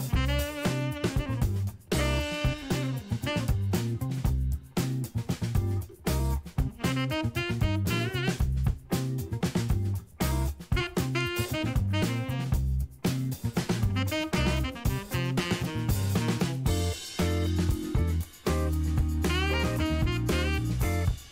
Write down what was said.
(no speech)